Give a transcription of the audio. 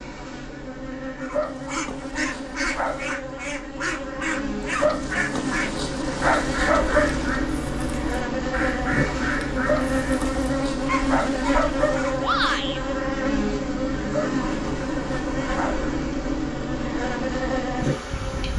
(no speech)